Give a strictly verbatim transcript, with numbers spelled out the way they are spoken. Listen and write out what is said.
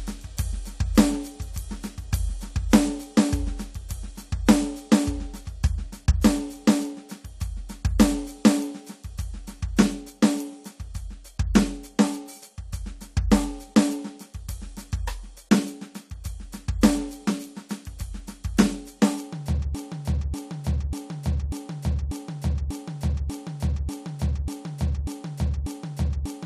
(no speech)